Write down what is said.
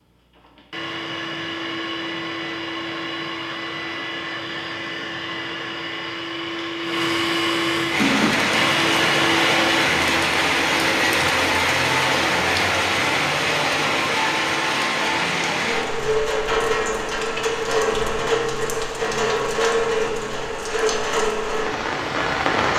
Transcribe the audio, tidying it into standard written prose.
(no speech)